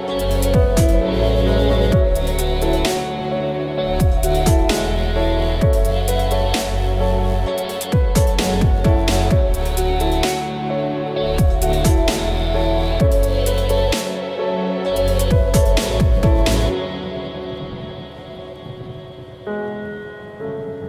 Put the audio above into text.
(no speech)